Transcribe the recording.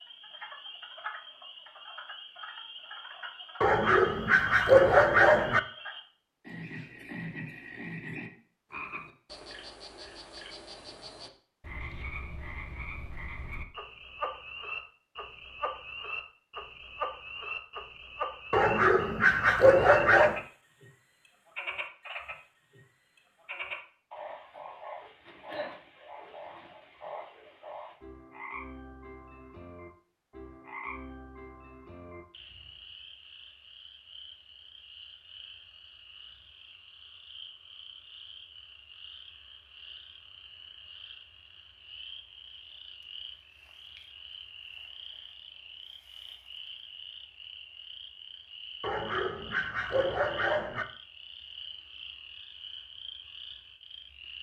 (no speech)